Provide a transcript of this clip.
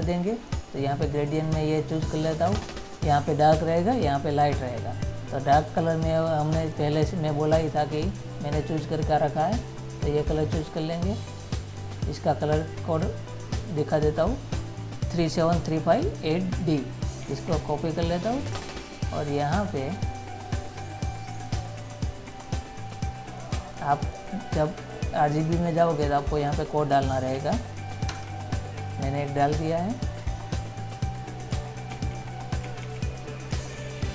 देंगे। तो यहाँ पे ग्रेडियंट में ये चूज़ कर लेता हूँ। यहाँ पे डार्क रहेगा, यहाँ पे लाइट रहेगा। तो डार्क कलर में हमने पहले से मैं बोला ही था कि मैंने चूज़ करके रखा है, तो ये कलर चूज़ कर लेंगे। इसका कलर कोड दिखा देता हूँ 37358D। इसको कॉपी कर लेता हूँ और यहाँ पे आप जब RGB में जाओगे तो आपको यहाँ पे कोड डालना रहेगा। मैंने एक डाल दिया है।